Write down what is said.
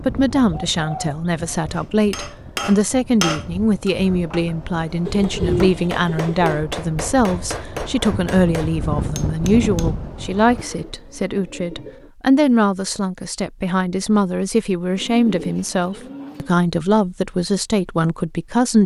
But Madame de Chantelle never sat up late, and the second evening, with the amiably implied intention of leaving Anna and Darrow to themselves, she took an earlier leave of them than usual. "She likes it," said Uhtred, and then rather slunk a step behind his mother as if he were ashamed of himself. The kind of love that was a state one could be cousin